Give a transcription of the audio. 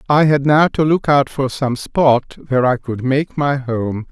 I had now to look out for some spot where I could make my home